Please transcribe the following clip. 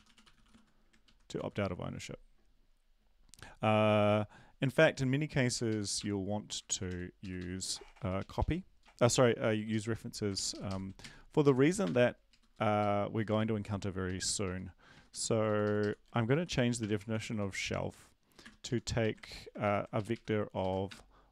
to opt out of ownership. In fact, in many cases, you'll want to use use references for the reason that we're going to encounter very soon. So I'm going to change the definition of shelf to take a vector of